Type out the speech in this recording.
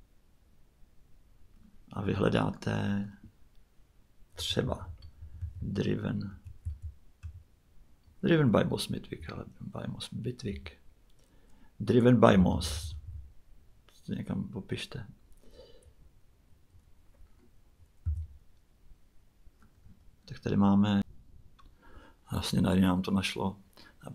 a vyhledáte třeba Driven by Moss Mitwick, ale by Moss Mitwick. Driven by Moss. To někam popište. Tak tady máme, vlastně tady nám to našlo